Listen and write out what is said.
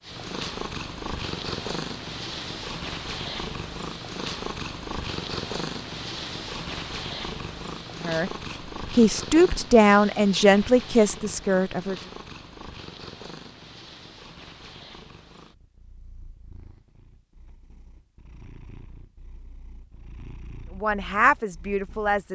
her. He stooped down and gently kissed the skirt of her dress. One half as beautiful as the